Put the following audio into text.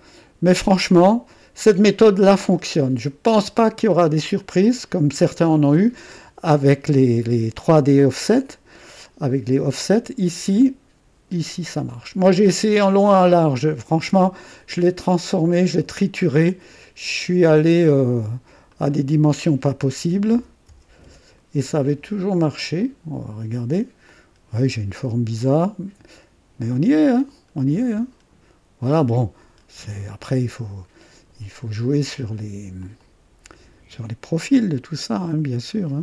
Mais franchement, cette méthode-là fonctionne. Je ne pense pas qu'il y aura des surprises, comme certains en ont eu, avec les 3D offset. Avec les offsets, ici ça marche. Moi j'ai essayé en long et en large. Franchement, je l'ai transformé, je l'ai trituré. Je suis allé à des dimensions pas possibles. Et ça avait toujours marché. On va regarder. Oui, j'ai une forme bizarre. Mais on y est, hein. On y est, hein. Voilà, bon. Après, il faut jouer sur les profils de tout ça, hein, bien sûr. Hein.